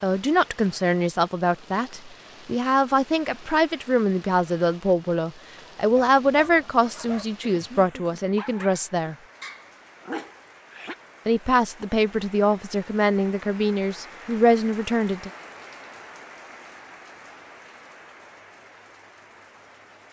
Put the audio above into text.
"Oh, do not concern yourself about that. We have, I think, a private room in the Piazza del Popolo. I will have whatever costumes you choose brought to us, and you can dress there." Then he passed the paper to the officer commanding the carbineers, who read and returned it.